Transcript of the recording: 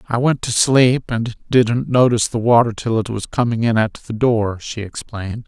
I went to sleep and didn't notice the water till it was coming in at the door, she explained.